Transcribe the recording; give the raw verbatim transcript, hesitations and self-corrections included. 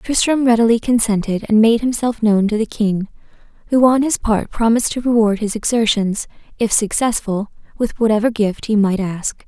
Tristram readily consented and made himself known to the king, who on his part promised to reward his exertions, if successful, with whatever gift he might ask.